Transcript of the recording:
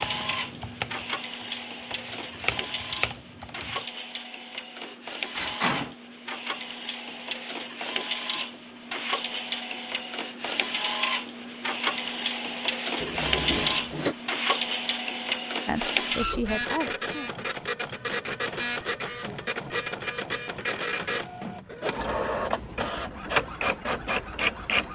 If she had